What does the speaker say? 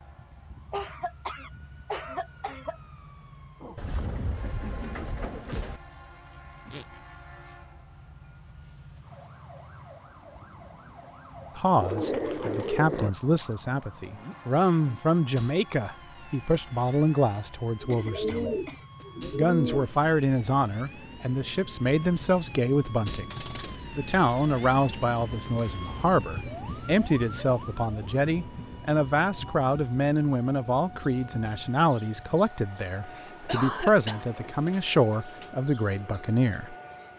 Cause of the captain's listless apathy. Rum from Jamaica. He pushed bottle and glass towards Wolverstone. Guns were fired in his honor, and the ships made themselves gay with bunting. The town, aroused by all this noise in the harbor, emptied itself upon the jetty, and a vast crowd of men and women of all creeds and nationalities collected there to be present at the coming ashore of the great buccaneer.